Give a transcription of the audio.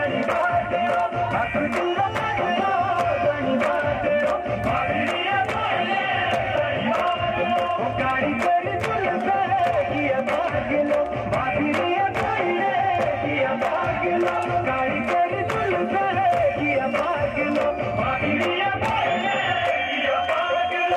(no speech)